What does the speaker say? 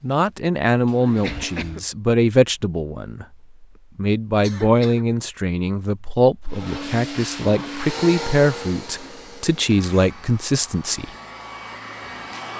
Not an animal milk cheese, but a vegetable one, made by boiling and straining the pulp of the cactus-like prickly pear fruit to cheese-like consistency.